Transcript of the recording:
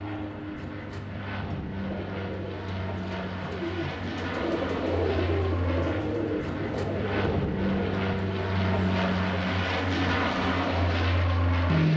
(no speech)